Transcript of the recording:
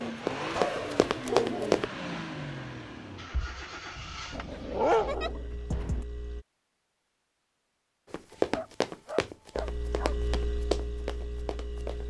(no speech)